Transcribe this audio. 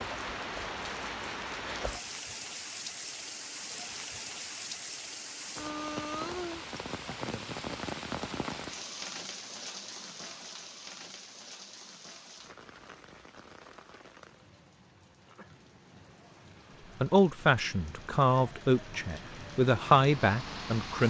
An old-fashioned carved oak chair with a high back and crimped